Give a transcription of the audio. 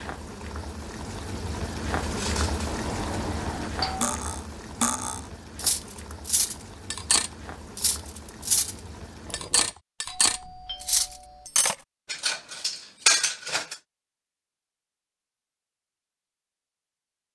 (no speech)